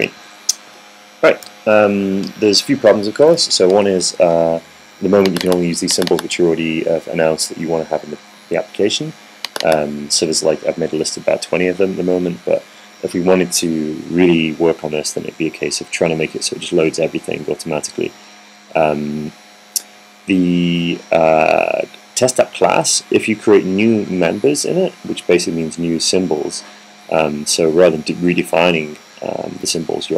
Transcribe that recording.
Right, there's a few problems, of course. So one is at the moment you can only use these symbols which you already have announced that you want to have in the application. So there's I've made a list of about 20 of them at the moment, but if we wanted to really work on this, then it'd be a case of trying to make it so it just loads everything automatically. The test app class, if you create new members in it, which basically means new symbols, so rather than redefining the symbols, you